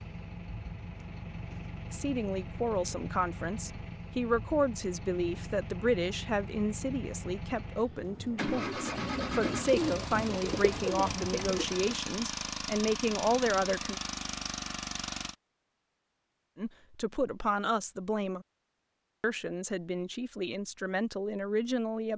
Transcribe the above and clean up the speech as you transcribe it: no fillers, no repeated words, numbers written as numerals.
Exceedingly quarrelsome conference, he records his belief that the British have insidiously kept open 2 points for the sake of finally breaking off the negotiations and making all their other to put upon us the blame. Assertions had been chiefly instrumental in originally